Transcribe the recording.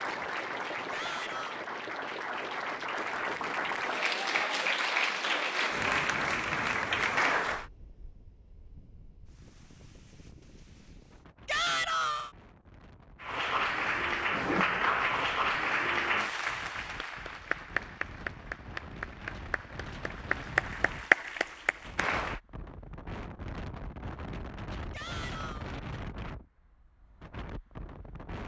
(no speech)